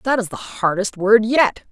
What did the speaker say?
That is the hardest word yet.